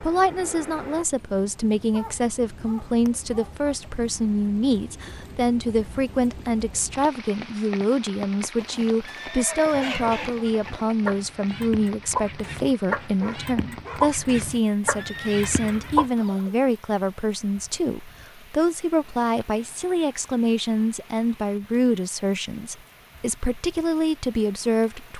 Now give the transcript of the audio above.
Politeness is not less opposed to making excessive complaints to the first person you meet than to the frequent and extravagant eulogiums which you bestow improperly upon those from whom you expect a favor in return. Thus we see in such a case, and even among very clever persons too, those who reply by silly exclamations and by rude assertions, is particularly to be observed